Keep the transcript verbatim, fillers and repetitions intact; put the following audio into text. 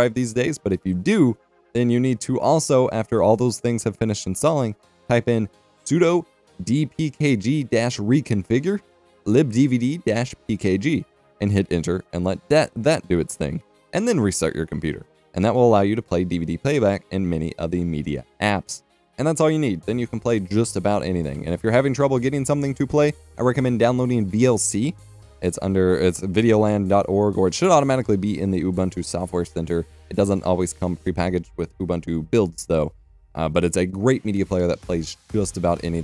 these days, but if you do, then you need to also, after all those things have finished installing, type in sudo dpkg-reconfigure libdvd-pkg and hit enter and let that, that do its thing, and then restart your computer. And that will allow you to play D V D playback and many of the media apps. And that's all you need. Then you can play just about anything. And if you're having trouble getting something to play, I recommend downloading V L C. It's under, it's videoland dot org, or it should automatically be in the Ubuntu Software Center. It doesn't always come prepackaged with Ubuntu builds though, uh, but it's a great media player that plays just about anything.